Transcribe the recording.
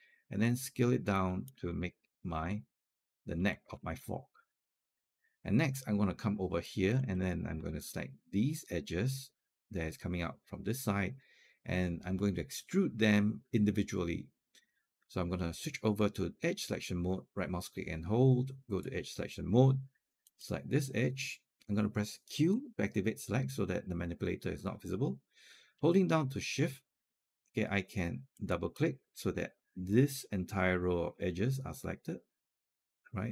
and then scale it down to make the neck of my fork. And next, I'm going to come over here, and then I'm going to select these edges that is coming out from this side, and I'm going to extrude them individually. So I'm going to switch over to edge selection mode, right mouse click and hold, go to edge selection mode, select this edge. I'm going to press Q to activate select so that the manipulator is not visible. Holding down to shift, okay, I can double click so that this entire row of edges are selected, right?